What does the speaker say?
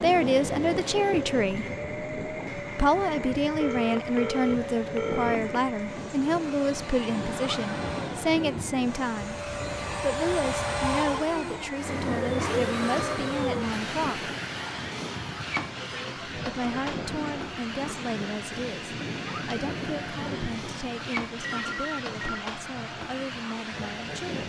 There it is, under the cherry tree. Paula obediently ran and returned with the required ladder and helped Louis put it in position, saying at the same time, "But Louis, you know well that Teresa told us that we must be in at 9 o'clock. With my heart torn and desolated as it is, I don't feel called upon to take any responsibility upon myself other than that of my own children.